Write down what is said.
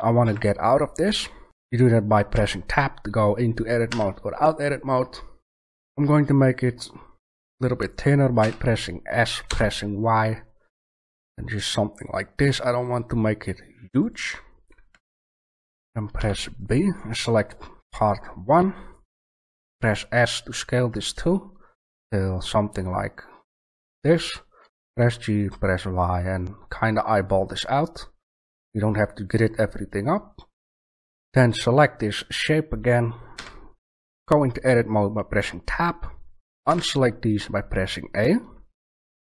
I want to get out of this. You do that by pressing tab to go into edit mode or out edit mode. I'm going to make it a little bit thinner by pressing S, pressing Y, and just something like this. I don't want to make it huge. And press B and select part 1. Press S to scale this to something like this. Press G, press Y, and kinda eyeball this out. You don't have to grid everything up. Then select this shape again. Go into edit mode by pressing tab. Unselect these by pressing A.